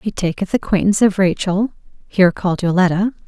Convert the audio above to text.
He taketh acquaintance of Rachel, here called Yoletta,